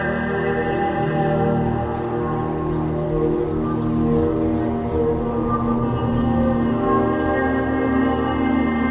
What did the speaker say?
(no speech)